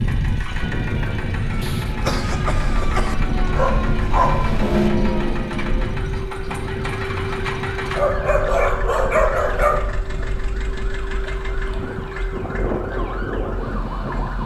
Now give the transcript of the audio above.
(no speech)